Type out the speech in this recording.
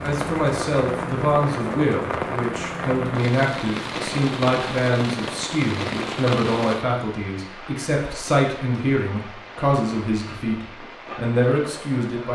As for myself, the bonds of will, which held me inactive, seemed like bands of steel which numbered all my faculties, except sight and hearing, causes of his defeat, and never excused it by